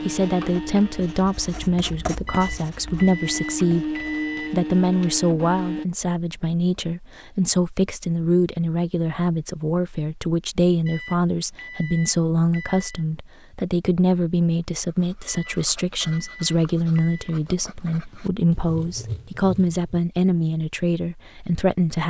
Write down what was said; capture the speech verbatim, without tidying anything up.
He said that the attempt to adopt such measures with the Cossacks would never succeed, that the men were so wild and savage by nature, and so fixed in the rude and irregular habits of warfare to which they and their fathers had been so long accustomed, that they could never be made to submit to such restrictions as regular military discipline would impose. He called Mazeppa an enemy and a traitor, and threatened to